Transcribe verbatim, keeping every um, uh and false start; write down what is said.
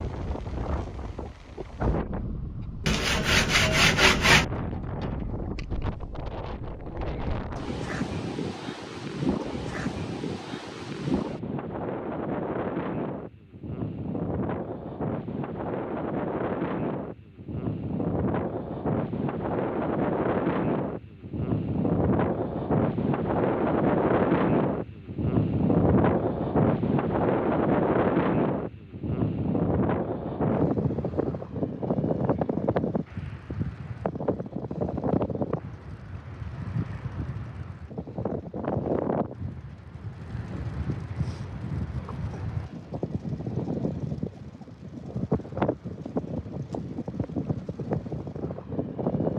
(no speech)